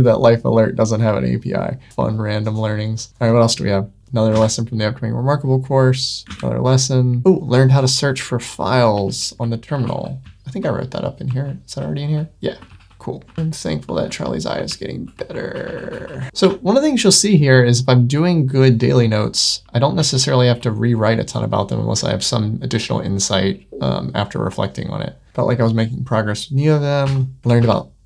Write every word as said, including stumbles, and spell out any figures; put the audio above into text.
that Life Alert doesn't have an A P I. Fun random learnings. All right, what else do we have? Another lesson from the upcoming Remarkable course. Another lesson. Oh, learned how to search for files on the terminal. I think I wrote that up in here. Is that already in here? Yeah. Cool. I'm thankful that Charlie's eye is getting better. So one of the things you'll see here is if I'm doing good daily notes, I don't necessarily have to rewrite a ton about them unless I have some additional insight um, after reflecting on it. Felt like I was making progress with Neovim. Learned about